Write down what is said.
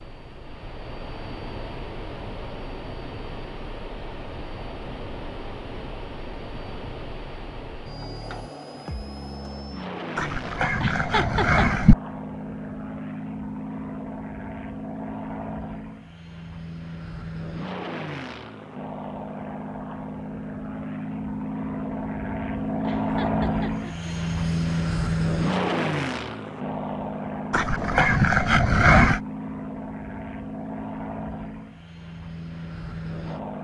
(no speech)